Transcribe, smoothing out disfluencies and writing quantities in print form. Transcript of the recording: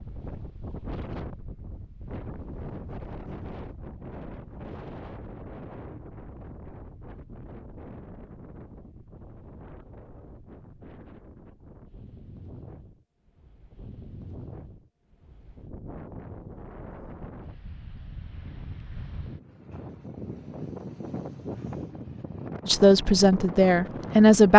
Those presented there, and as a